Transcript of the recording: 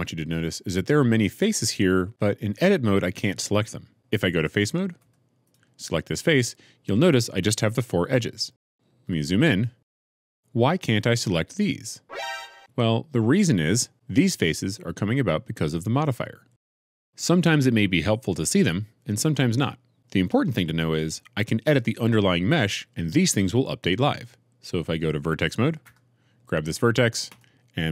want you to notice is that there are many faces here, but in edit mode, I can't select them. If I go to face mode, select this face, you'll notice I just have the 4 edges. Let me zoom in. Why can't I select these? Well, the reason is these faces are coming about because of the modifier. Sometimes it may be helpful to see them, and sometimes not. The important thing to know is I can edit the underlying mesh, and these things will update live. So if I go to vertex mode, grab this vertex, and